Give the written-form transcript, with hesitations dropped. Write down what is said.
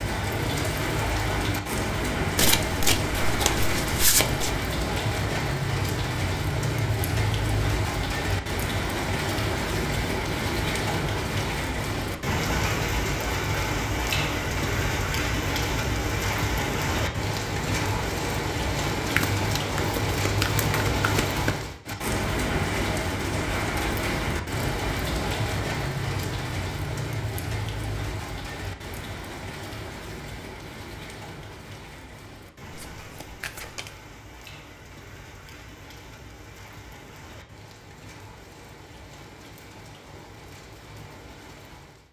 (no speech)